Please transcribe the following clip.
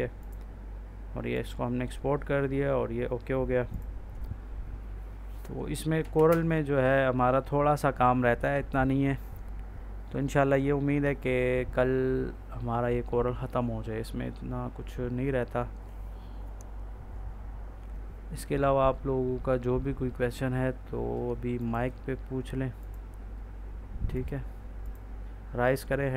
और ये इसको हमने एक्सपोर्ट कर दिया और ये ओके हो गया। तो इसमें कोरल में जो है हमारा थोड़ा सा काम रहता है, इतना नहीं है। तो इंशाल्लाह ये उम्मीद है कि कल हमारा ये कोरल ख़त्म हो जाए, इसमें इतना कुछ नहीं रहता। इसके अलावा आप लोगों का जो भी कोई क्वेश्चन है तो अभी माइक पे पूछ लें, ठीक है, राइज़ करें।